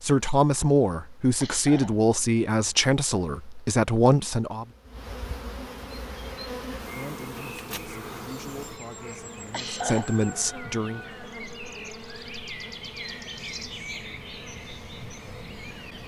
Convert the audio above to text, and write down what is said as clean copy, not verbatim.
Sir Thomas More, who succeeded Wolsey as Chancellor, is at once an object sentiments during